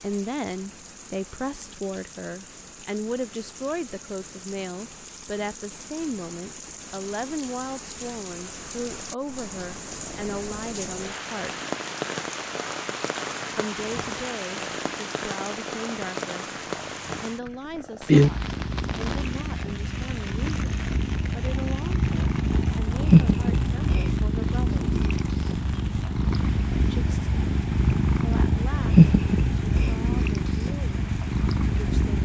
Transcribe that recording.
and then they pressed toward her and would have destroyed the coats of mail, but at the same moment 11 wild swallows flew over her and alighted on the cart. From day to day the scow became darker, and Eliza saw it and did not understand the reason, but it alarmed her and made her heart tremble for her brothers. Till at last she saw the real light to which they